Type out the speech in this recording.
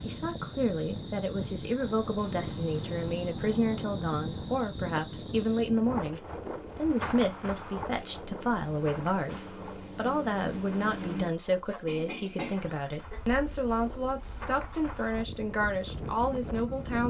He saw clearly that it was his irrevocable destiny to remain a prisoner till dawn, or, perhaps, even late in the morning. Then the smith must be fetched to file away the bars. But all that would not be done so quickly as he could think about it. And then Sir Launcelot stuffed and furnished and garnished all his noble town